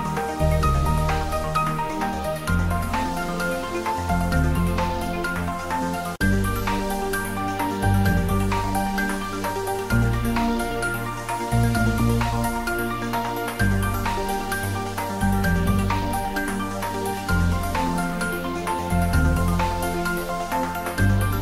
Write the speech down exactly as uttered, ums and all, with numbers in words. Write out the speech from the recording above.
(no speech)